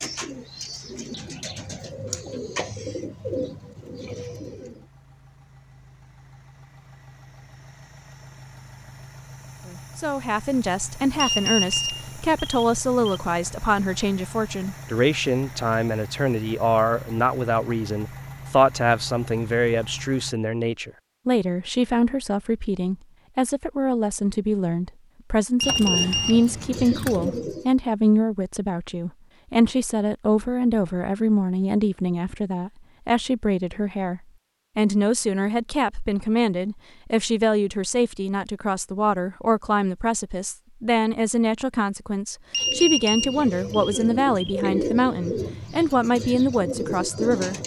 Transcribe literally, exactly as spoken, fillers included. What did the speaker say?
So, half in jest and half in earnest, Capitola soliloquized upon her change of fortune. Duration, time, and eternity are, not without reason, thought to have something very abstruse in their nature. Later, she found herself repeating, as if it were a lesson to be learned, presence of mind means keeping cool and having your wits about you, and she said it over and over every morning and evening after that, as she braided her hair. And no sooner had Cap been commanded, if she valued her safety, not to cross the water or climb the precipice, than, as a natural consequence, she began to wonder what was in the valley behind the mountain, and what might be in the woods across the river.